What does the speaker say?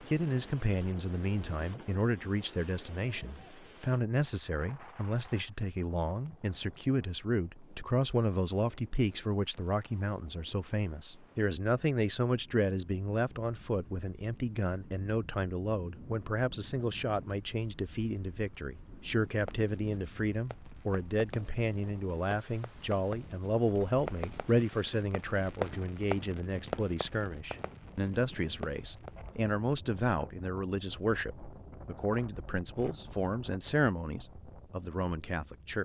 Kit and his companions in the meantime, in order to reach their destination, found it necessary, unless they should take a long and circuitous route, to cross one of those lofty peaks for which the Rocky Mountains are so famous. There is nothing they so much dread as being left on foot with an empty gun and no time to load, when perhaps a single shot might change defeat into victory, sure captivity into freedom, or a dead companion into a laughing, jolly, and lovable helpmate ready for setting a trap or to engage in the next bloody skirmish. An industrious race, and are most devout in their religious worship, according to the principles, forms, and ceremonies of the Roman Catholic Church.